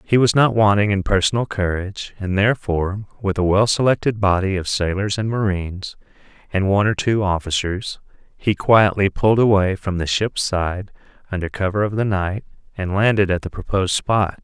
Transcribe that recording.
He was not wanting in personal courage, and therefore, with a well-selected body of sailors and marines, and 1 or 2 officers, he quietly pulled away from the ship's side under cover of the night and landed at the proposed spot.